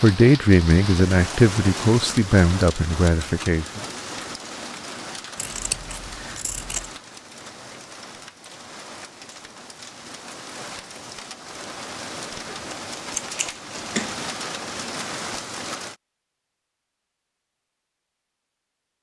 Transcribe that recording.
For daydreaming is an activity closely bound up in gratification.